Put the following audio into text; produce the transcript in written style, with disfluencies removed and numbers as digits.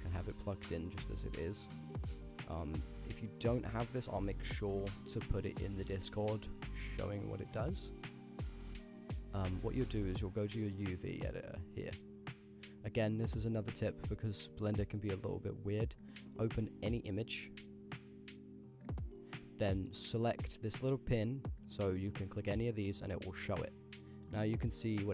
and have it plugged in just as it is. If you don't have this, I'll make sure to put it in the Discord showing what it does. What you'll do is you'll go to your UV editor here. Again, this is another tip because Blender can be a little bit weird. Open any image, then select this little pin, so you can click any of these and it will show it. Now you can see what